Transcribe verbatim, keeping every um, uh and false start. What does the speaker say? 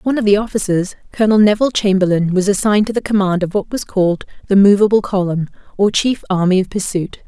One of the officers, Colonel Neville Chamberlain, was assigned to the command of what was called the Movable Column, or Chief Army of Pursuit.